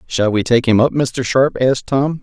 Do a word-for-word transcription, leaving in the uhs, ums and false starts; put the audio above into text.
"Shall we take him up, Mister Sharp?" asked Tom.